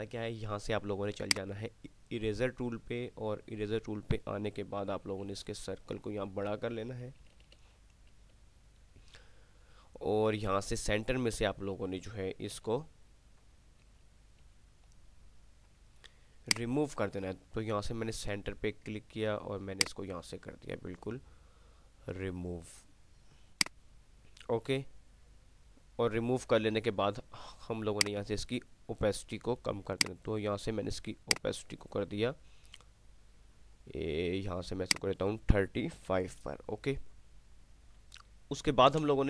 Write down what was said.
क्या है, यहाँ से आप लोगों ने चल जाना है इरेज़र टूल पे, और इरेज़र टूल पे आने के बाद आप लोगों ने इसके सर्कल को यहाँ बड़ा कर लेना है, और यहाँ से सेंटर में से आप लोगों ने जो है इसको रिमूव कर देना है। तो यहाँ से मैंने सेंटर पे क्लिक किया और मैंने इसको यहाँ से कर दिया बिल्कुल रिमूव। ओके, और रिमूव कर लेने के बाद हम लोगों ने यहाँ से इसकी ओपेसिटी को कम कर देना। तो यहाँ से मैंने इसकी ओपेसिटी को कर दिया, यहाँ से मैं इसको कर देता हूँ 35 पर। ओके, उसके बाद हम लोगों ने